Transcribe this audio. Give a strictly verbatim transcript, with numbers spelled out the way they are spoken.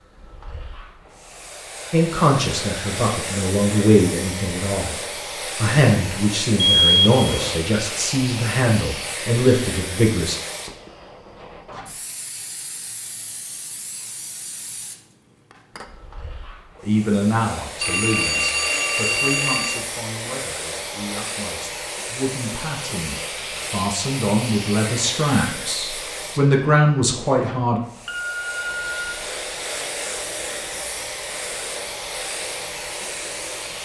Became conscious that her bucket no longer weighed anything at all. A hand, which seemed to her enormous, had just seized the handle and lifted it vigorously. Even an hour to lose. For three months of fine weather was the utmost. Wooden pattern, fastened on with leather straps. When the ground was quite hard,